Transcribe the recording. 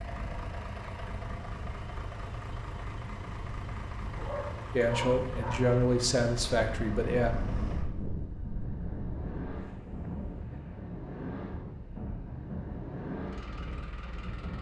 Yeah, generally satisfactory, but yeah.